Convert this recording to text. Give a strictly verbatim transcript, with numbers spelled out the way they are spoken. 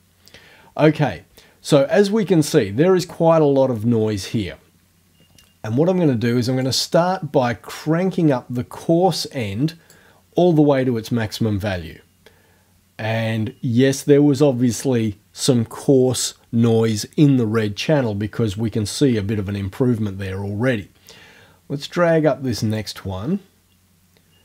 Okay, so as we can see, there is quite a lot of noise here. And what I'm going to do is I'm going to start by cranking up the coarse end all the way to its maximum value. And yes, there was obviously some coarse noise in the red channel because we can see a bit of an improvement there already. Let's drag up this next one